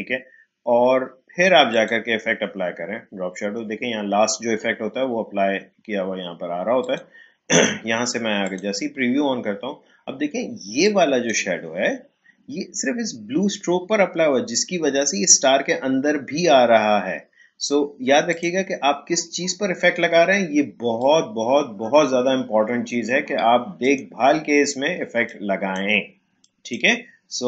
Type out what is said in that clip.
ठीक है, और फिर आप जाकर के इफेक्ट अप्लाई करें ड्रॉप शेडो। देखें यहाँ लास्ट जो इफेक्ट होता है वो अप्लाई किया हुआ यहाँ पर आ रहा होता है। यहाँ से मैं आगे जैसे ही प्रीव्यू ऑन करता हूँ, अब देखें ये वाला जो शेडो है ये सिर्फ इस ब्लू स्ट्रोक पर अप्लाई हुआ, जिसकी वजह से ये स्टार के अंदर भी आ रहा है। सो याद रखिएगा कि आप किस चीज पर इफेक्ट लगा रहे हैं, ये बहुत बहुत बहुत ज्यादा इंपॉर्टेंट चीज है कि आप देखभाल के इसमें इफेक्ट लगाएं, ठीक है।